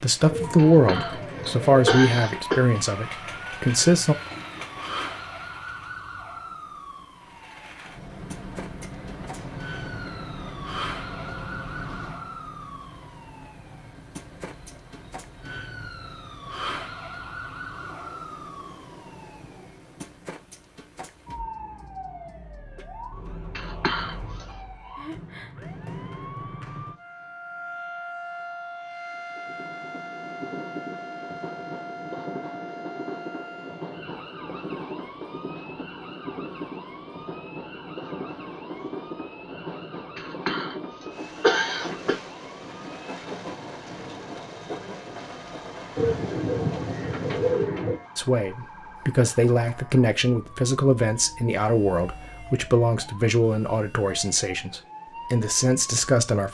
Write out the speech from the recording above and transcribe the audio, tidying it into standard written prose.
The stuff of the world, so far as we have experience of it, consists of... way, because they lack the connection with physical events in the outer world, which belongs to visual and auditory sensations, in the sense discussed in our